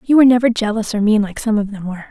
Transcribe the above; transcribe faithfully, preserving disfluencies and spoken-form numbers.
You were never jealous or mean like some of them were.